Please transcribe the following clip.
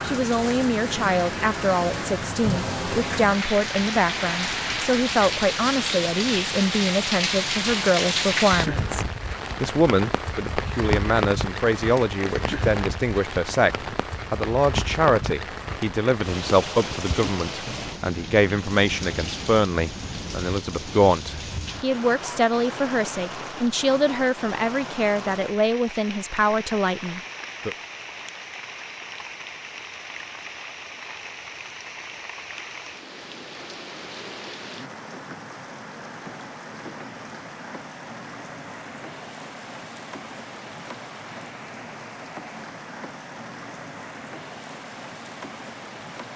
She was only a mere child, after all, at 16, with Downport in the background, so he felt quite honestly at ease in being attentive to her girlish requirements. This woman, with the peculiar manners and phraseology which then distinguished her sect, had a large charity. He delivered himself up to the government, and he gave information against Fernley and Elizabeth Gaunt. He had worked steadily for her sake, and shielded her from every care that it lay within his power to lighten.